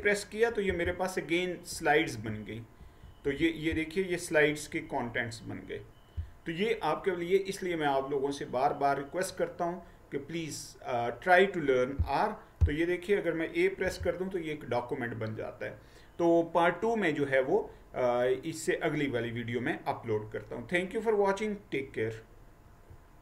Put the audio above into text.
Press किया तो ये मेरे पास अगेन स्लाइड्स बन गई। तो ये देखिए ये स्लाइड्स के कंटेंट्स बन गए। तो ये आपके लिए, इसलिए मैं आप लोगों से बार बार रिक्वेस्ट करता हूँ कि please try to learn our. तो ये देखिए अगर मैं ए प्रेस कर दूँ तो ये एक डॉक्यूमेंट बन जाता है। तो पार्ट 2 में जो है वो इससे अगली वाली वीडियो में अपलोड करता हूँ। Thank you for watching, take care.